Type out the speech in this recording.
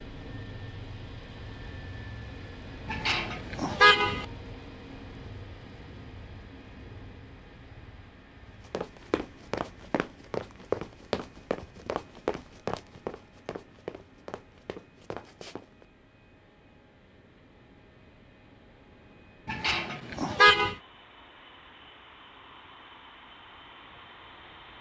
(no speech)